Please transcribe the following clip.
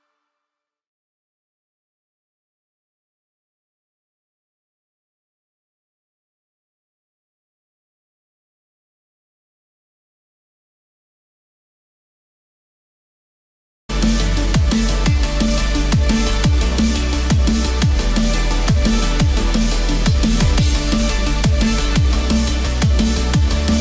(no speech)